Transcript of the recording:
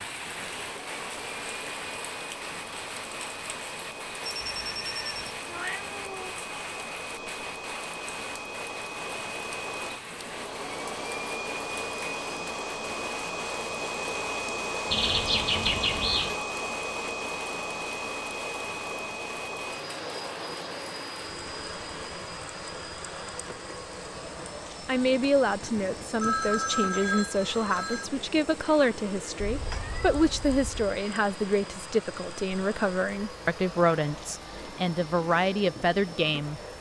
I may be allowed to note some of those changes in social habits which give a color to history, but which the historian has the greatest difficulty in recovering. Active rodents and a variety of feathered game